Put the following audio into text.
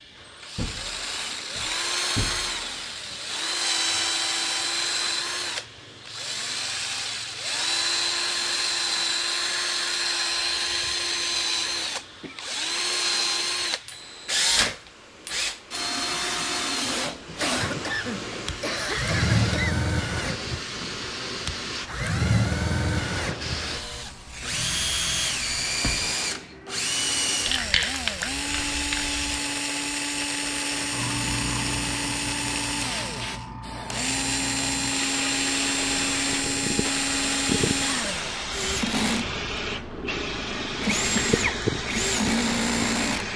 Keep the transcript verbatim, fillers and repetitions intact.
(no speech)